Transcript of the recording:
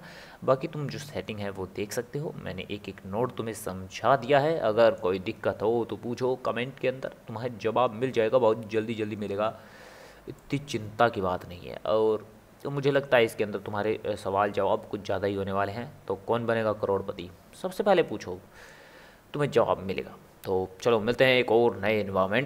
बाकी तुम जो सेटिंग है वो देख सकते हो, मैंने एक एक नोड तुम्हें समझा दिया है। अगर कोई दिक्कत हो तो पूछो कमेंट के अंदर, तुम्हें जवाब मिल जाएगा, बहुत जल्दी मिलेगा, इतनी चिंता की बात नहीं है। और तो मुझे लगता है इसके अंदर तुम्हारे सवाल जवाब कुछ ज़्यादा ही होने वाले हैं। तो कौन बनेगा करोड़पति, सबसे पहले पूछो, तुम्हें जवाब मिलेगा। तो चलो मिलते हैं एक और नए एनवायरनमेंट